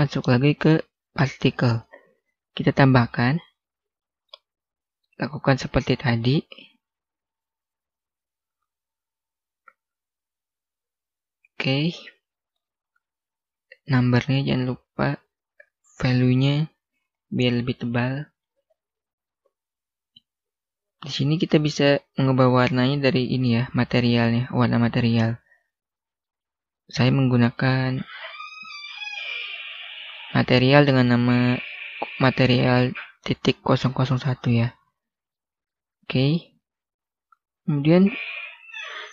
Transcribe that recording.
Masuk lagi ke partikel. Kita tambahkan. Lakukan seperti tadi. Oke. Numbernya jangan lupa. Value-nya biar lebih tebal. Di sini kita bisa mengubah warnanya dari ini ya, materialnya, warna material. Saya menggunakan material dengan nama material .001 ya. Oke. Kemudian